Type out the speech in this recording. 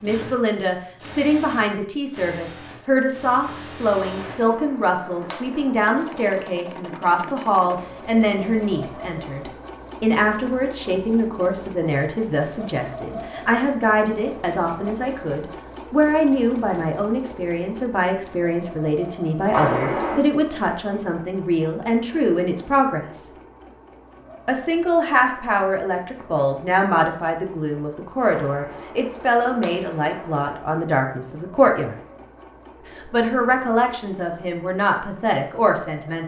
Miss Belinda, sitting behind the tea service, heard a soft, flowing, silken rustle sweeping down the staircase and across the hall, and then her niece entered. In afterwards shaping the course of the narrative thus suggested, I have guided it as often as I could, where I knew by my own experience or by experience related to me by others, that it would touch on something real and true in its progress. A single half-power electric bulb now modified the gloom of the corridor, its fellow made a light blot on the darkness of the courtyard. But her recollections of him were not pathetic or sentimental.